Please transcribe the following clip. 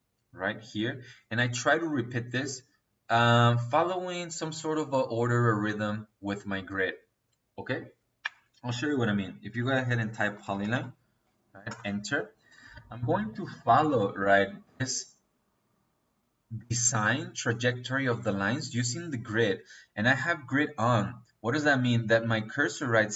right here, and I try to repeat this following some sort of a order or rhythm with my grid. Okay, I'll show you what I mean. If you go ahead and type polyline, right, enter, I'm going to follow, right, this design trajectory of the lines using the grid, and I have grid on. What does that mean? That my cursor, right,